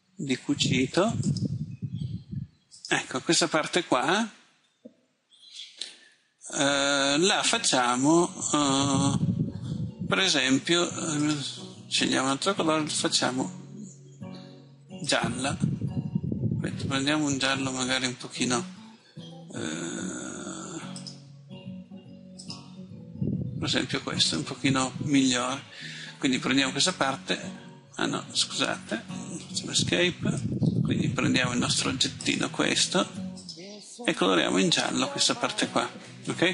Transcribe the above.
di cucito. Ecco, questa parte qua la facciamo, per esempio, scegliamo un altro colore, facciamo gialla. Prendiamo un giallo magari un pochino, per esempio questo è un pochino migliore. Quindi prendiamo questa parte, scusate, facciamo escape, quindi prendiamo il nostro oggettino questo e coloriamo in giallo questa parte qua, ok?